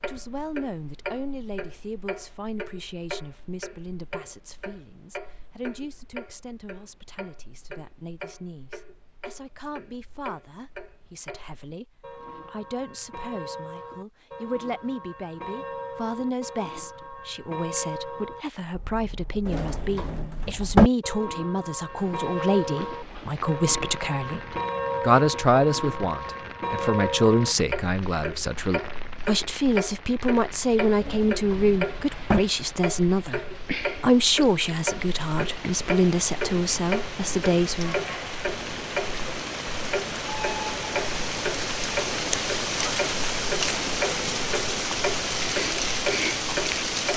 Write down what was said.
It was well known that only Lady Theobald's fine appreciation of Miss Belinda Bassett's feelings had induced her to extend her hospitalities to that lady's niece. "As I can't be father," he said heavily, "I don't suppose, Michael, you would let me be baby. Father knows best," she always said, whatever her private opinion must be. "It was me told him mothers are called old lady," Michael whispered to Curly. "God has tried us with want, and for my children's sake I am glad of such relief." I should feel as if people might say when I came into a room, "Good gracious, there's another." I'm sure she has a good heart, Miss Belinda said to herself as the days were.